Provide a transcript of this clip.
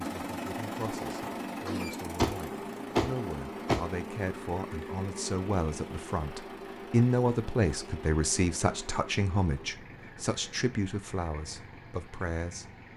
living process, almost all alike. Nowhere are they cared for and honoured so well as at the front. In no other place could they receive such touching homage, such tribute of flowers, of prayers,